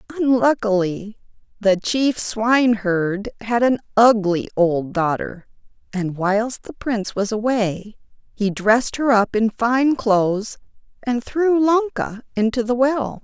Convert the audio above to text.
Unluckily, the chief swineherd had an ugly old daughter, and whilst the prince was away, he dressed her up in fine clothes and threw Lanka into the well.